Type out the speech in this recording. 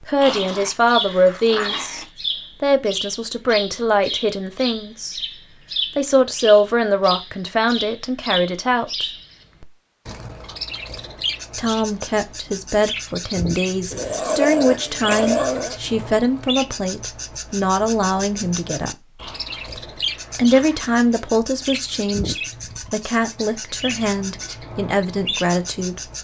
Curdie and his father were of these. Their business was to bring to light hidden things. They sought silver in the rock and found it and carried it out. Tom kept his bed for 10 days, during which time she fed him from a plate, not allowing him to get up. And every time the poultice was changed, the cat licked her hand in evident gratitude.